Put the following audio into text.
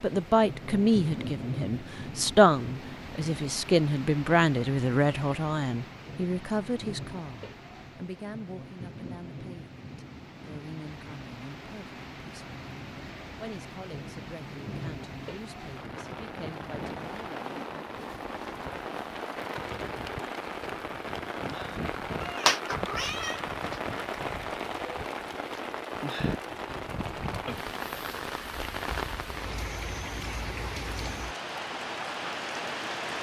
but the bite Camille had given him stung as if his skin had been branded with a red-hot iron. He recovered his car and began walking up and down the pavement, going and coming in perfect peaceful. When his colleagues had read the account in the newspapers, he became quite delighted.